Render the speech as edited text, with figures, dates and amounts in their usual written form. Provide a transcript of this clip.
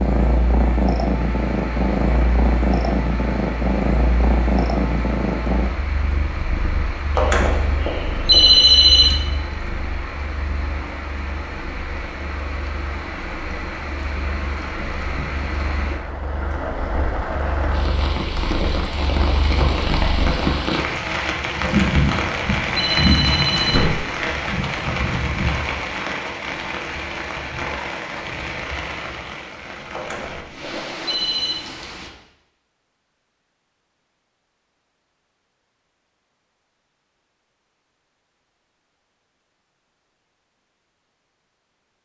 (no speech)